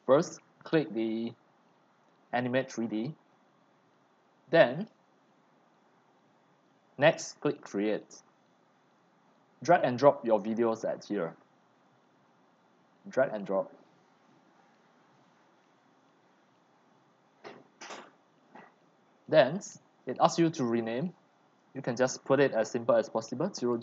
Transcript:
First, click the Animate 3D. Then, next, click Create. Drag and drop your videos at here. Drag and drop. Then, it asks you to rename. You can just put it as simple as possible, 0